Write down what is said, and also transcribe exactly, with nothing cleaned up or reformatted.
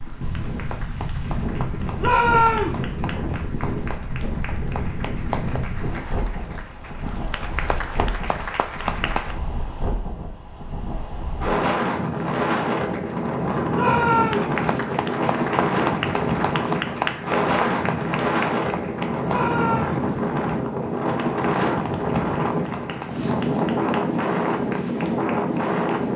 Load!